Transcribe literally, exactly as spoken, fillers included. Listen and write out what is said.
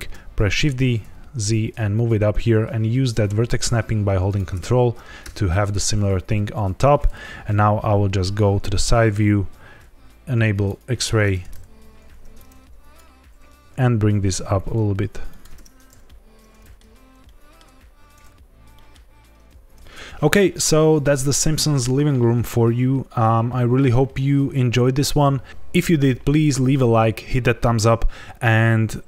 press Shift D, Z and move it up here, and use that vertex snapping by holding Control to have the similar thing on top. And now I will just go to the side view, enable X-ray, and bring this up a little bit. Okay, so that's the Simpsons living room for you. Um, I really hope you enjoyed this one. If you did, please leave a like, hit that thumbs up, and